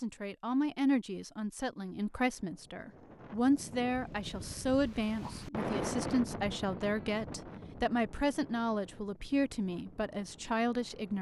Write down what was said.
concentrate all my energies on settling in Christminster. Once there, I shall so advance, with the assistance I shall there get, that my present knowledge will appear to me but as childish ignorance.